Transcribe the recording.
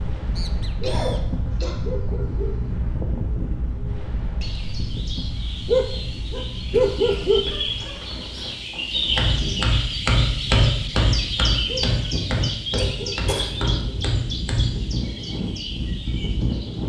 (no speech)